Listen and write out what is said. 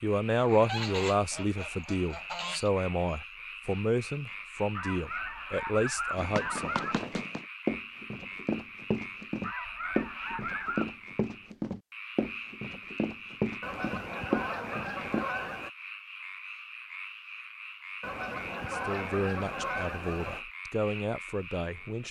You are now writing your last letter for Deal. So am I. For Merton, from Deal. At least, I hope so. Still very much out of order. Going out for a day. When